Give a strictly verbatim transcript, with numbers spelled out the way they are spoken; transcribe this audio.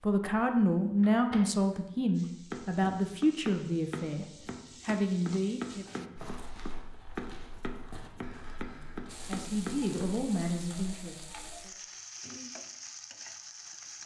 for the Cardinal now consulted him about the future of the affair, having indeed kept as he did of all matters of interest.